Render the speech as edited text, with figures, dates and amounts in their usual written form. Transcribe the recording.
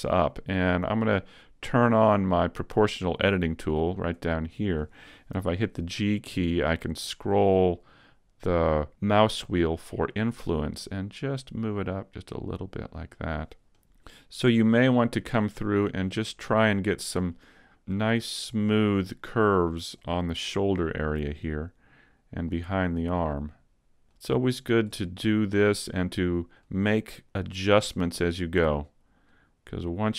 up, and I'm going to turn on my proportional editing tool right down here, and if I hit the G key I can scroll the mouse wheel for influence and just move it up just a little bit like that. So you may want to come through and just try and get some nice smooth curves on the shoulder area here and behind the arm. It's always good to do this and to make adjustments as you go, because once